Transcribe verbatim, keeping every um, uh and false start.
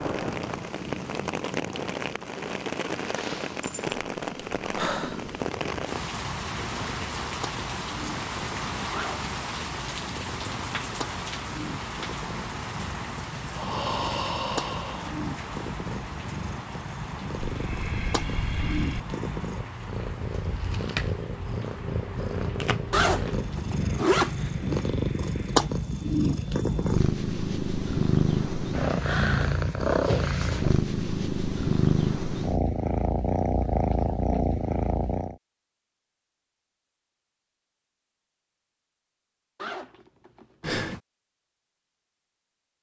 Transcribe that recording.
(no speech)